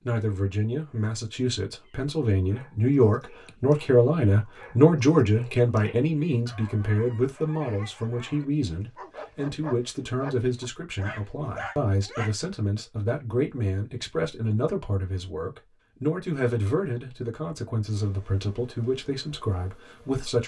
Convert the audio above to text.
Neither Virginia, Massachusetts, Pennsylvania, New York, North Carolina, nor Georgia can by any means be compared with the models from which he reasoned, and to which the terms of his description apply, of the sentiments of that great man expressed in another part of his work, nor to have adverted to the consequences of the principle to which they subscribe with such